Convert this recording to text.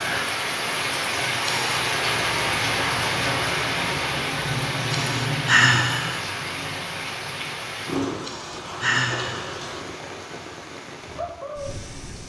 (no speech)